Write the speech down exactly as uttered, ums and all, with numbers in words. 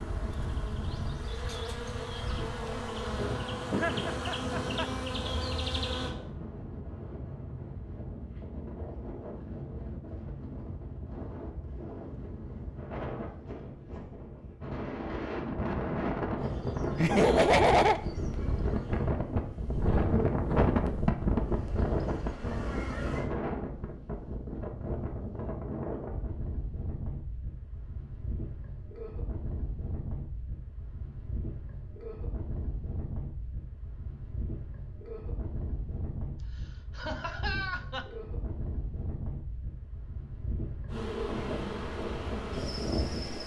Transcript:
(no speech)